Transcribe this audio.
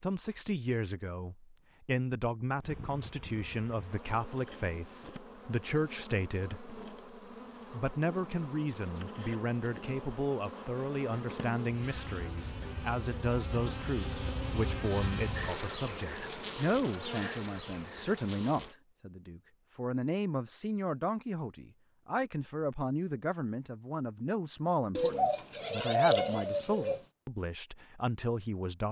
Some 60 years ago, in the dogmatic constitution of the Catholic faith, the Church stated, "But never can reason be rendered capable of thoroughly understanding mysteries as it does those truths which form its proper subject." "No, Sancho, my friend, certainly not," said the Duke, "for in the name of Señor Don Quixote, I confer upon you the government of one of no small importance, that I have at my disposal." Published until he was dying.